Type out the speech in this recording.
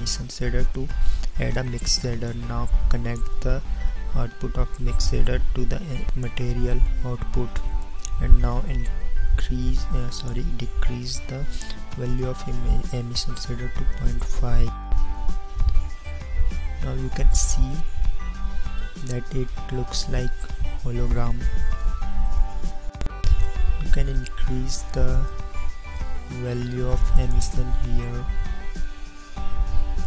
shader to add a mix shader. Now connect the output of mix shader to the material output, and now decrease the value of emission shader to 0.5. Now you can see that it looks like hologram. You can increase the value of emission here.